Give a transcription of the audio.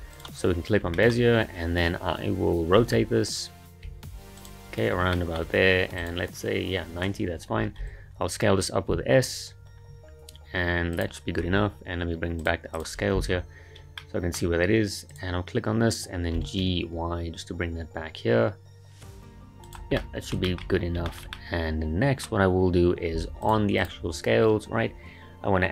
So we can click on Bezier, and then I will rotate this, okay, around about there, and let's say, yeah, 90, that's fine. I'll scale this up with S, and that should be good enough. And let me bring back our scales here so I can see where that is, and I'll click on this and then GY just to bring that back here. Yeah, that should be good enough. And next, what I will do is on the actual scales, right, I want to